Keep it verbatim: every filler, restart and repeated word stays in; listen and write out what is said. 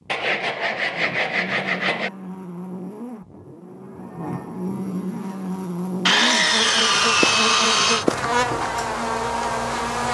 (no speech)